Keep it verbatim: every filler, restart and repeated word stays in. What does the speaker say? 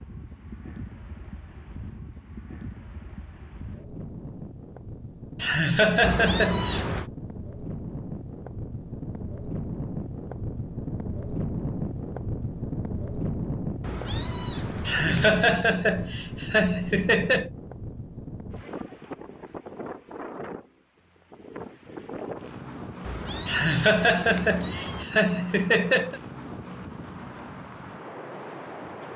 (no speech)